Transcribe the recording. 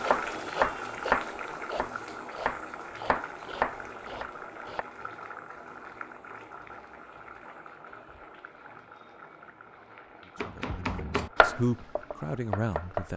Who crowding around with